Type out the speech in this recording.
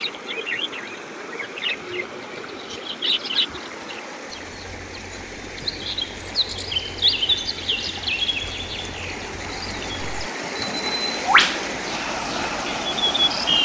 (no speech)